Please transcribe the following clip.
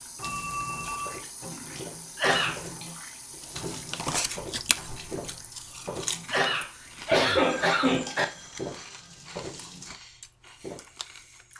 (no speech)